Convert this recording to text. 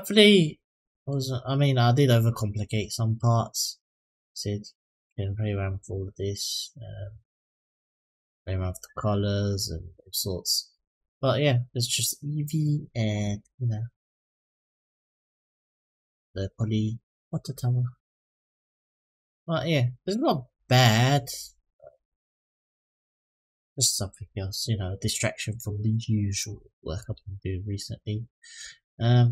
Hopefully, I did overcomplicate some parts. Can play around with all of this, play around with the colors and all sorts. But yeah, it's just Eevee and the Polly Water Tower. But yeah, it's not bad. Just something else, a distraction from the usual work I've been doing recently.